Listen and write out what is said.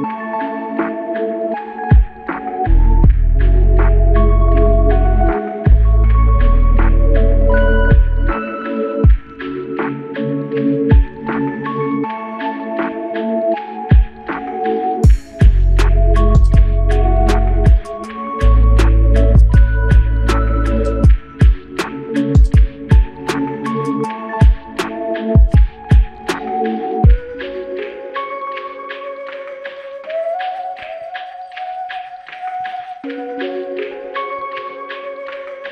(no speech)